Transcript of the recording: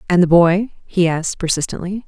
And the boy? He asked persistently.